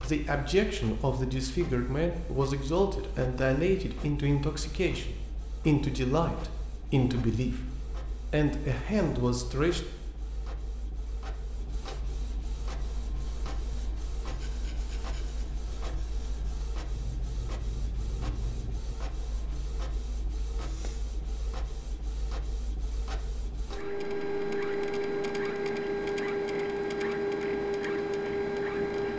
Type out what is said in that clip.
The abjection of the disfigured man was exalted and dilated into intoxication, into delight, into belief, and a hand was stretched